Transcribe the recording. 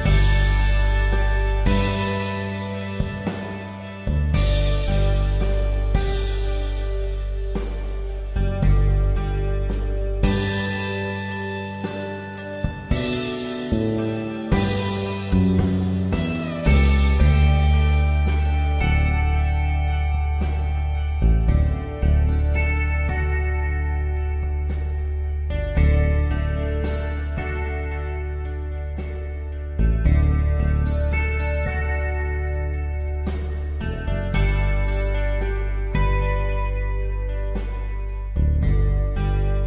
(no speech)